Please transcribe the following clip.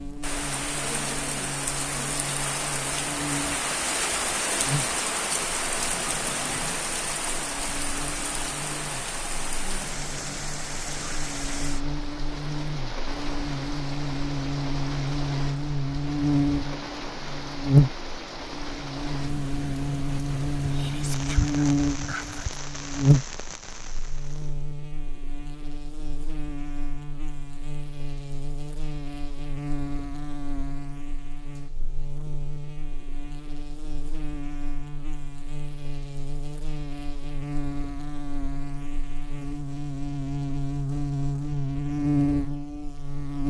(no speech)